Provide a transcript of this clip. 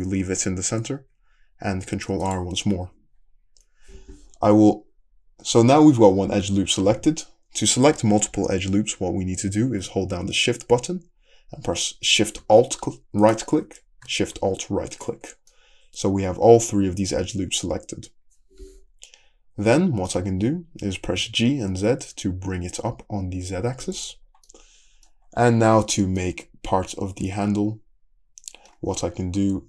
leave it in the center, and Control R once more. So now we've got one edge loop selected. To select multiple edge loops, what we need to do is hold down the Shift button and press Shift-Alt right click, Shift-Alt right click. So we have all 3 of these edge loops selected. Then what I can do is press G and Z to bring it up on the Z axis. And now to make part of the handle, what I can do